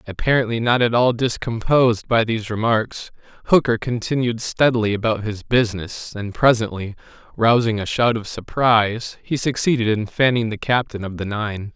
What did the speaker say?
Apparently not at all discomposed by these remarks, Hooker continued steadily about his business, and presently, rousing a shout of surprise, he succeeded in fanning the captain of the 9.